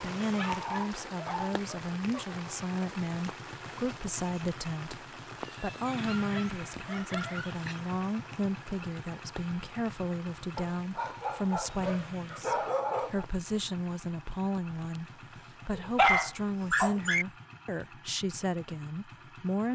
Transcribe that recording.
Diana had a glimpse of rows of unusually silent men grouped beside the tent, but all her mind was concentrated on the long, limp figure that was being carefully lifted down from the sweating horse. Her position was an appalling one, but hope was strong within her. She said again, more